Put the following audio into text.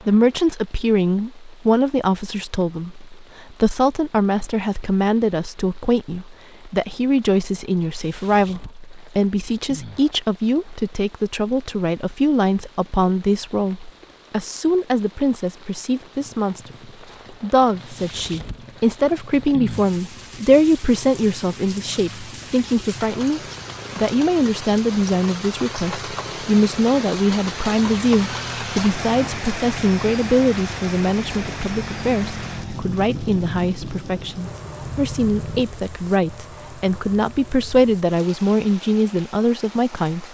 The merchants appearing, one of the officers told them, "The sultan our master hath commanded us to acquaint you, that he rejoices in your safe arrival, and beseeches each of you to take the trouble to write a few lines upon this roll." As soon as the princess perceived this monster, "Dog," said she, "instead of creeping before me, dare you present yourself in this shape, thinking to frighten me? That you may understand the design of this request, you must know that we had a prime vizier, who besides possessing great abilities for the management of public affairs, could write in the highest perfection. Never seen an ape that could write, and could not be persuaded that I was more ingenious than others of my kind.